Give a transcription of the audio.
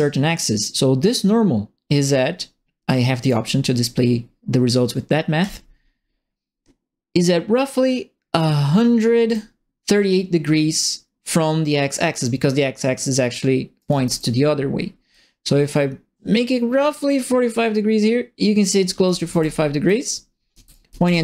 certain axis. So this normal is that I have the option to display the results with that math, is at roughly 138 degrees from the x-axis, because the x-axis actually points to the other way. So if I make it roughly 45 degrees here, you can see it's close to 45 degrees.